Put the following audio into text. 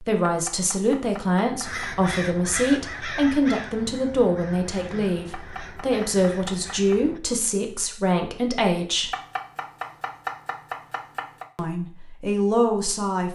They rise to salute their clients, offer them a seat, and conduct them to the door when they take leave. They observe what is due to sex, rank, and age. A low sigh